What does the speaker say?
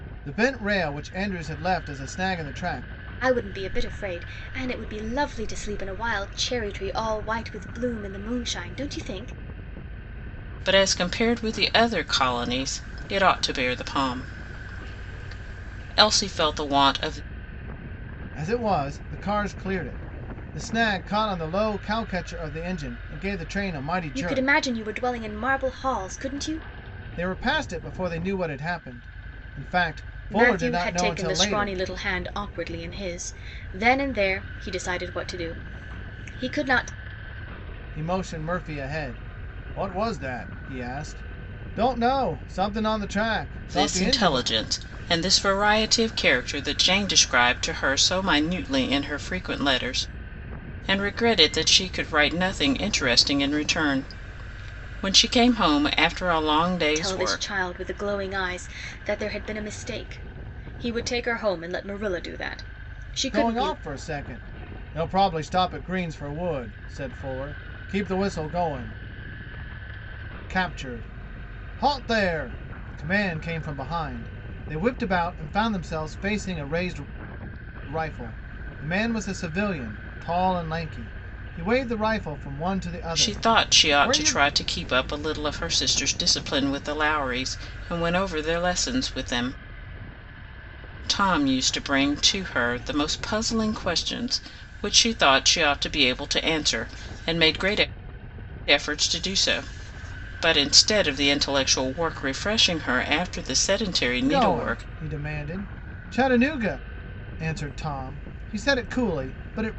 The bent rail which Andrews had left as a snag in the track. I wouldn't be a bit afraid, and it would be lovely to sleep in a wild cherry tree all white with bloom in the moonshine, don't you think? But as compared with the other colonies, it ought to bear the palm. Elsie felt the want of... As it was, the cars cleared it. The snag caught on the low cowcatcher of the engine and gave the train a mighty jerk. You could imagine you were dwelling in marble halls, couldn't you? They were past it before they knew what had happened. In fact, Fuller did not know until later. Matthew had taken the scrawny little hand awkwardly in his. Then and there he decided what to do. He could not... He motioned Murphy ahead. "What was that?" he asked. "Don't know. Something on the track." This intelligence and this variety of character that Jane described to her so minutely in her frequent letters, and regretted that she could write nothing interesting in return. When she came home after a long day's work... Tell this child with the glowing eyes that there had been a mistake. He would take her home and let Marilla do that. She couldn't... Going off for a second. They'll probably stop at Green's for wood, said Fuller. Keep the whistle going. Captured. Halt there! Command came from behind. They whipped about and found themselves facing a raised rifle. The man was a civilian, tall and lanky. He waved the rifle from one to the other. She thought she ought to try to keep up a little of her sister's discipline with the Lowrys, and went over their lessons with them. Tom used to bring to her the most puzzling questions, which she thought she ought to be able to answer, and made great efforts to do so. But instead of the intellectual work refreshing her after the sedentary needlework, he demanded. Chattanooga, answered Tom. He said it coolly, but it